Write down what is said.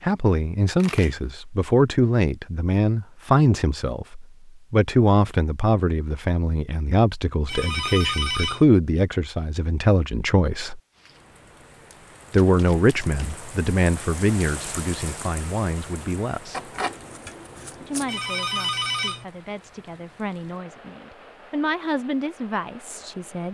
Happily, in some cases, before too late, the man finds himself, but too often the poverty of the family and the obstacles to education preclude the exercise of intelligent choice. There were no rich men, the demand for vineyards producing fine wines would be less. You might as well have knocked 2 feather beds together for any noise it made. "When my husband is vice," she said,